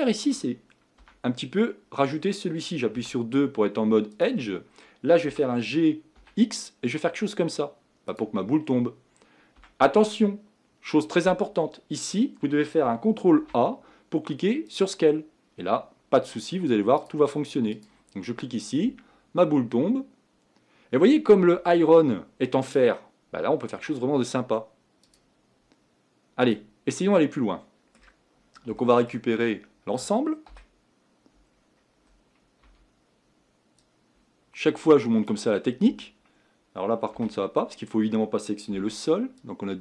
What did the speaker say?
ici, c'est un petit peu rajouter celui-ci. J'appuie sur 2 pour être en mode edge. Là, je vais faire un GX et je vais faire quelque chose comme ça, pour que ma boule tombe. Attention, chose très importante. Ici, vous devez faire un CTRL A pour cliquer sur Scale. Et là, pas de souci, vous allez voir, tout va fonctionner. Donc je clique ici, ma boule tombe. Et vous voyez, comme le iron est en fer, là, on peut faire quelque chose vraiment de sympa. Allez, essayons d'aller plus loin. Donc on va récupérer l'ensemble. Chaque fois, je vous montre comme ça la technique. Alors là, par contre, ça ne va pas, parce qu'il faut évidemment pas sélectionner le sol. Donc on a